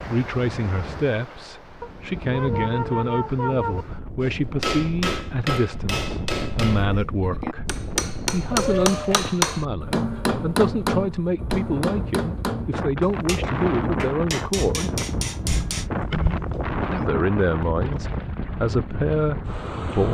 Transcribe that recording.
Retracing her steps, she came again to an open level where she perceived at a distance a man at work. He has an unfortunate manner and doesn't try to make people like him if they don't wish to do it of their own accord. They're in their minds as a pair